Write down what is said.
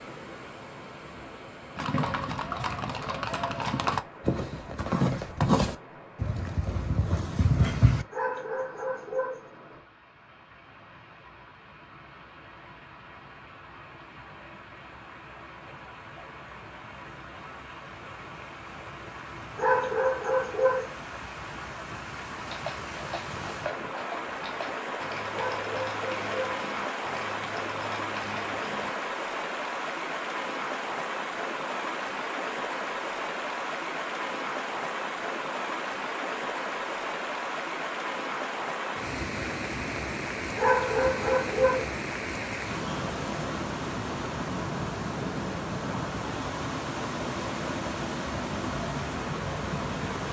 (no speech)